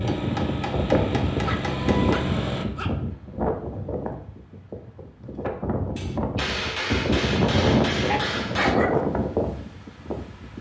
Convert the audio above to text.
(no speech)